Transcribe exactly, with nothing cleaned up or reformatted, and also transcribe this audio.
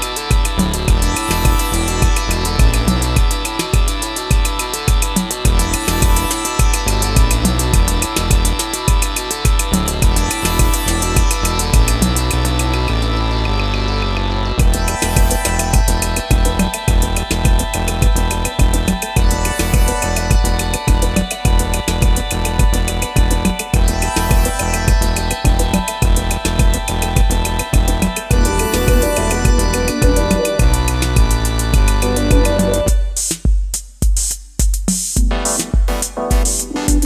(no speech)